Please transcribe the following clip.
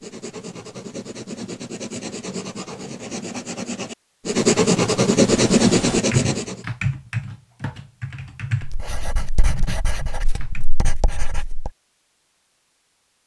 (no speech)